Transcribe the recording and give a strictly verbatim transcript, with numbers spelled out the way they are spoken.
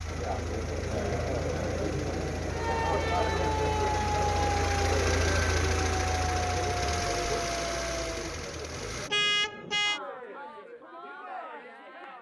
(no speech)